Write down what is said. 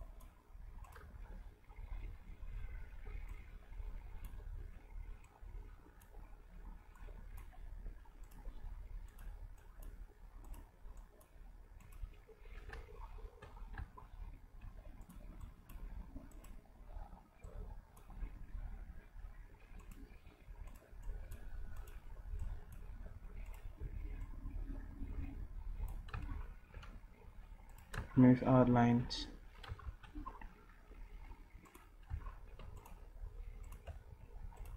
Move our lines.